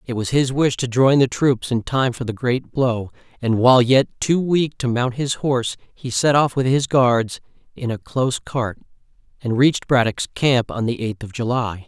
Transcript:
It was his wish to join the troops in time for the great blow, and while yet too weak to mount his horse, he set off with his guards in a close cart, and reached Braddock's camp on the 8th of July.